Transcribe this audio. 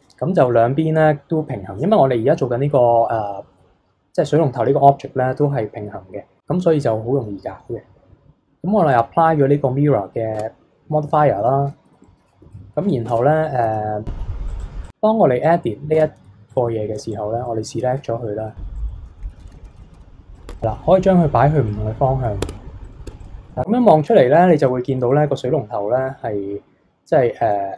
咁就兩邊咧都平衡，因為我哋而家做緊呢個即係水龍頭呢個 object 咧都係平衡嘅，咁所以就好容易搞嘅。咁我哋 apply 咗呢個 mirror 嘅 modifier 啦，咁然後咧當我哋 edit 呢一個嘢嘅時候咧，我哋 select 咗佢啦，嗱可以將佢擺去唔同嘅方向。嗱咁樣望出嚟咧，你就會見到咧個水龍頭咧係即係